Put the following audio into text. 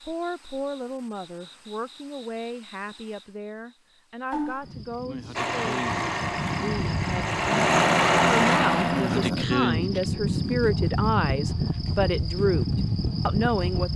Poor little mother, working away happy up there, and I've got to go and stay. Her mouth was as kind as her spirited eyes, but it drooped, not knowing what